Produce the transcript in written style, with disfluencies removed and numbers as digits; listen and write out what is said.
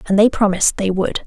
and they promised they would.